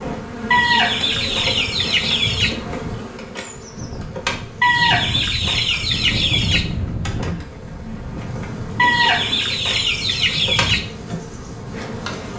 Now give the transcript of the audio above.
(no speech)